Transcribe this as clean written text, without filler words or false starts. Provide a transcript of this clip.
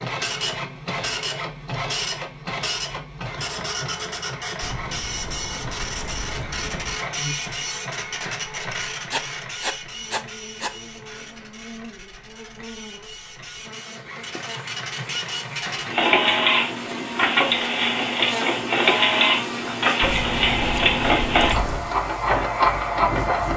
(no speech)